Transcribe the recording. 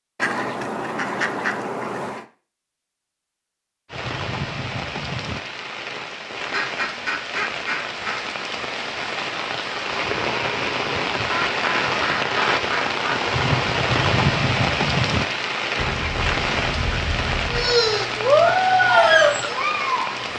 (no speech)